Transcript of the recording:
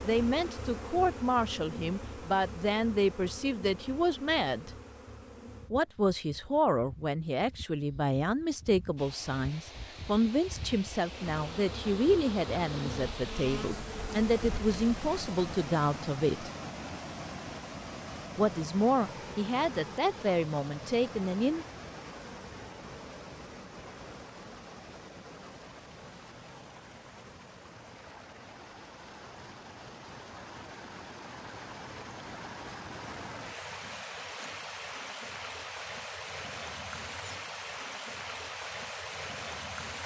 They meant to court-martial him, but then they perceived that he was mad. What was his horror when he actually, by unmistakable signs, convinced himself now that he really had enemies at the table, and that it was impossible to doubt of it. What is more, he had at that very moment taken an